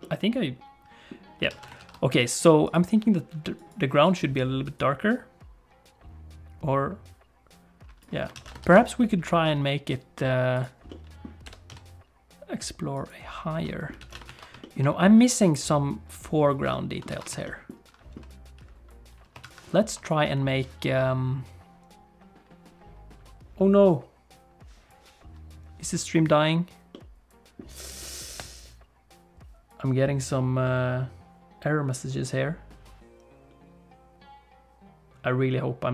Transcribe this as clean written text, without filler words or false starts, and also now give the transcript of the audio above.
I think yeah. Okay, so I'm thinking that the ground should be a little bit darker. Or, yeah. Perhaps we could try and make it explore a higher. You know, I'm missing some foreground details here. Let's try and make... oh no! Is this stream dying? I'm getting some error messages here. I really hope I'm